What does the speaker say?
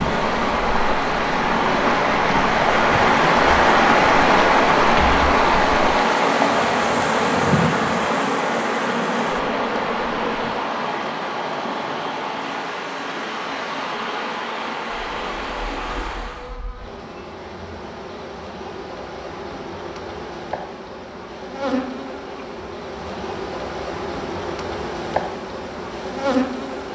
(no speech)